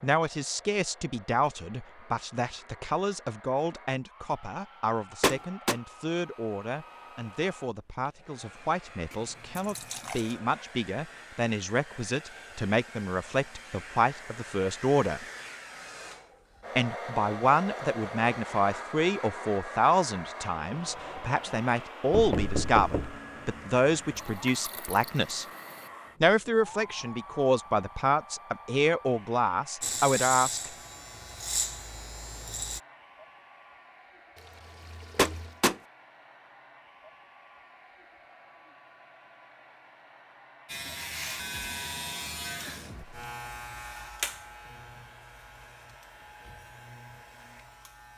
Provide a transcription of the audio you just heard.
Now it is scarce to be doubted but that the colours of gold and copper are of the second and third order, and therefore the particles of white metals cannot be much bigger than is requisite to make them reflect the white of the first order. And by one that would magnify 3,000 or 4,000 times, perhaps they might all be discovered, but those which produce blackness. Now if the reflection be caused by the parts of air or glass, I would ask,